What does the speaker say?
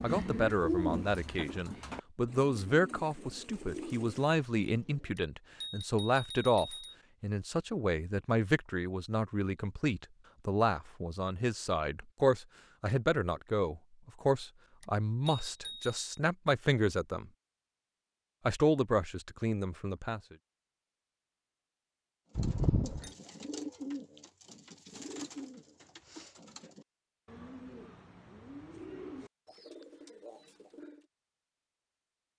I got the better of him on that occasion, but though Zverkov was stupid, he was lively and impudent, and so laughed it off, and in such a way that my victory was not really complete. The laugh was on his side. Of course, I had better not go. Of course, I must just snap my fingers at them. I stole the brushes to clean them from the passage.